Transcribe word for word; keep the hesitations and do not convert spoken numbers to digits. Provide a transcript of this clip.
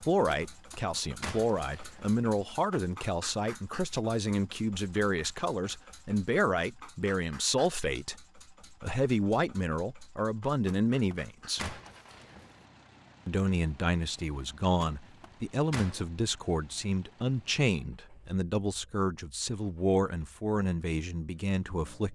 Fluorite, calcium fluoride, a mineral harder than calcite and crystallizing in cubes of various colors, and barite, barium sulfate, a heavy white mineral, are abundant in many veins. The Macedonian dynasty was gone. The elements of discord seemed unchained, and the double scourge of civil war and foreign invasion began to afflict